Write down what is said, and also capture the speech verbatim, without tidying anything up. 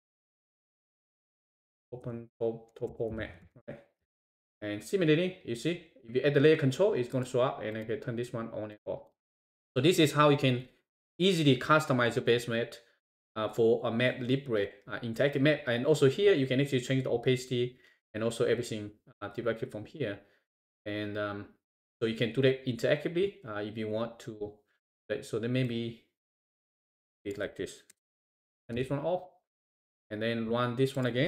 open top topo map. Okay. And similarly, you see, if you add the layer control, it's going to show up, and I can turn this one on and off. So this is how you can easily customize your base map uh, for a Map Libre uh, interactive map. And also here, you can actually change the opacity and also everything uh, directly from here. And um, so you can do that interactively uh, if you want to. Right? So then maybe it's like this. And this one off, and then run this one again.